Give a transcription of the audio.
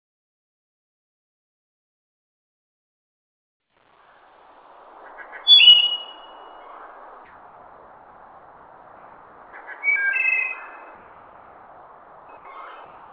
(no speech)